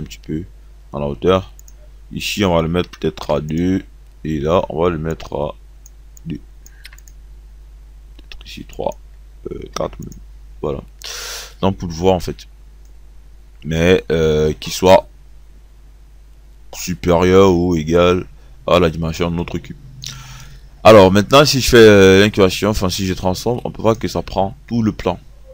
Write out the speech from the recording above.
un petit peu à la hauteur. Ici on va le mettre peut-être à 2 et là on va le mettre à 2, peut-être ici 3, 4 même. Voilà, donc pour le voir en fait, mais qu'il soit supérieur ou égal à la dimension de notre cube. Alors maintenant si je fais l'incubation, enfin si je transforme, on peut voir que ça prend tout le plan.